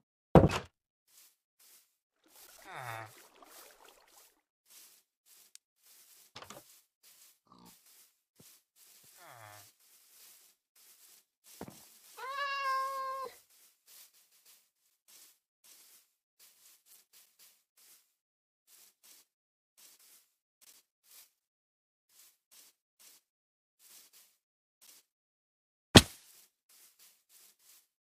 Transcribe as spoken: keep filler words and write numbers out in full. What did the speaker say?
(no speech)